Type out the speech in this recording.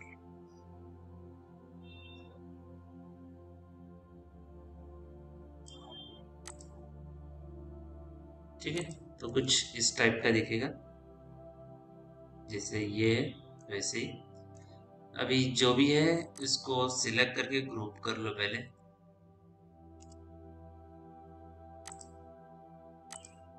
ठीक है, तो कुछ इस टाइप का दिखेगा, जैसे ये है वैसे ही। अभी जो भी है इसको सिलेक्ट करके ग्रुप कर लो पहले।